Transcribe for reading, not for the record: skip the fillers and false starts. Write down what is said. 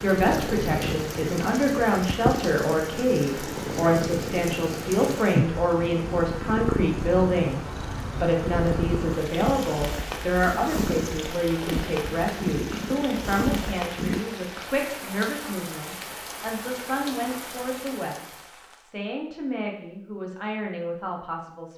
Your best protection is an underground shelter or cave, or a substantial steel-framed or reinforced concrete building. But if none of these is available, there are other places where you can take refuge. To and from the pantry with quick, nervous movements as the sun went towards the west, saying to Maggie, who was ironing with all possible